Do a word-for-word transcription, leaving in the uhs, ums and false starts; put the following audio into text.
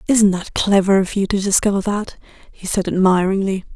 Isn't that clever of you to discover that? He said admiringly.